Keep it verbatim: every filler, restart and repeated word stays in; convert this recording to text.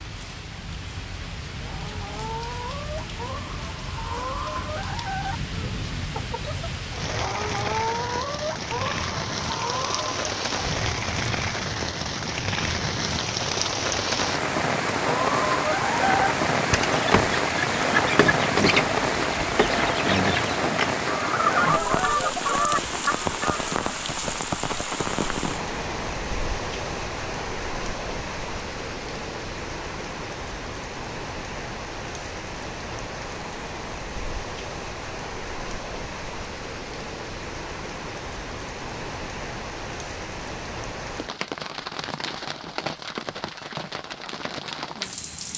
(no speech)